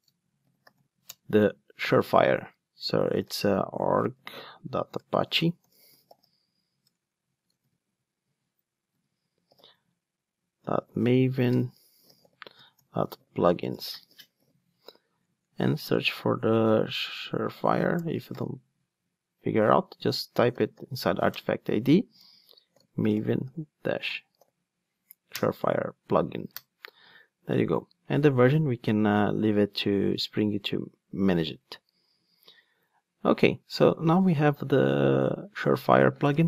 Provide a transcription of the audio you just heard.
the Surefire. So it's org.apache. .maven.plugins and search for the Surefire. If you don't figure out, just type it inside artifact ID, maven-surefire plugin. There you go. And the version we can leave it to Spring to manage it. Okay, so now we have the Surefire plugin.